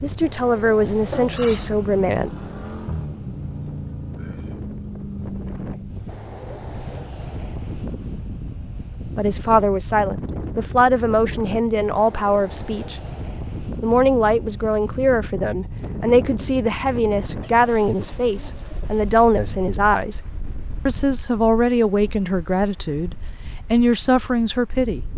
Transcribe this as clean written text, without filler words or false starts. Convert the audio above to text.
Mr. Tulliver was an essentially sober man. But his father was silent. The flood of emotion hemmed in all power of speech. The morning light was growing clearer for them, and they could see the heaviness gathering in his face and the dullness in his eyes. Have already awakened her gratitude, and your sufferings her pity.